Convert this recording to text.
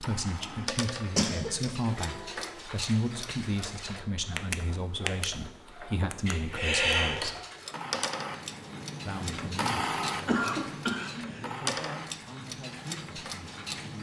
Repeatedly veered so far back that in order to keep the Assistant Commissioner under his observation, he had to merely close his eyes.